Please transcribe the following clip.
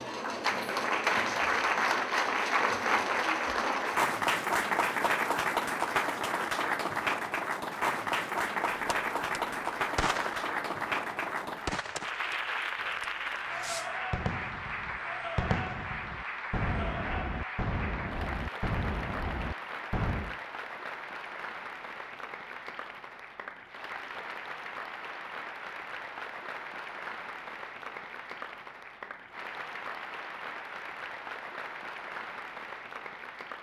(no speech)